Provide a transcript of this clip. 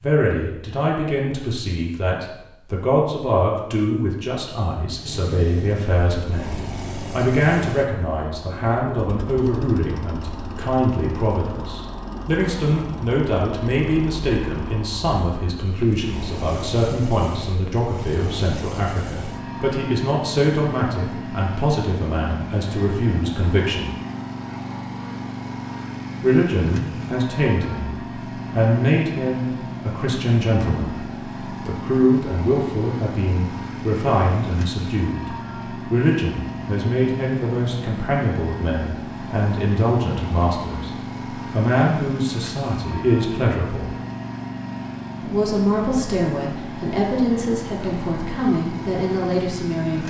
Verily did I begin to perceive that the gods above do with just eyes survey the affairs of men. I began to recognize the hand of an overruling and kindly providence. Livingstone, no doubt, may be mistaken in some of his conclusions about certain points in the geography of Central Africa, but he is not so dogmatic and positive a man as to refuse conviction. Religion has tamed him and made him a Christian gentleman. The crude and willful have been refined and subdued. Religion has made him the most companionable of men and indulgent of masters, a man whose society is pleasurable. Was a marble stairway, and evidences have been forthcoming that in the later Sumerian